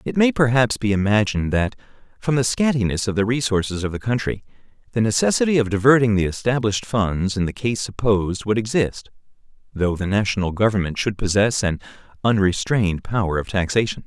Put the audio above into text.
It may perhaps be imagined that, from the scantiness of the resources of the country, the necessity of diverting the established funds in the case supposed would exist, though the national government should possess an unrestrained power of taxation.